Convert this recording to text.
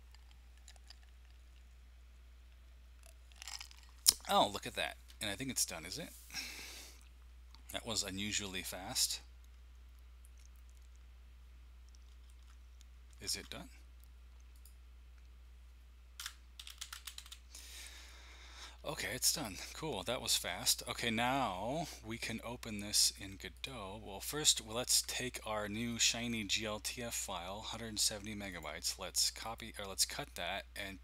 Oh, look at that. And I think it's done, is it? That was unusually fast. Is it done? Okay, it's done. Cool, that was fast. Okay, now we can open this in Godot. Well, first, let's take our new shiny GLTF file, 170 megabytes. Let's cut that and